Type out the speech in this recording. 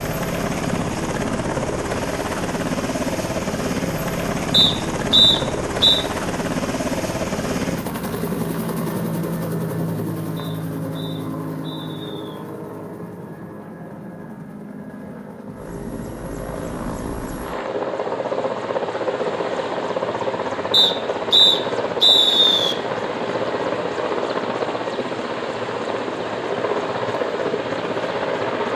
(no speech)